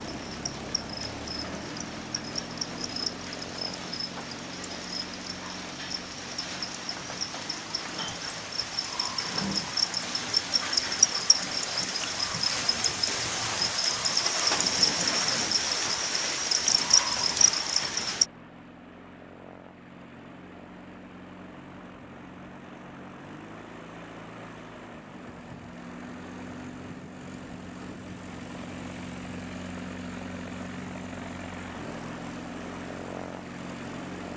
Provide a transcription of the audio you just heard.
(no speech)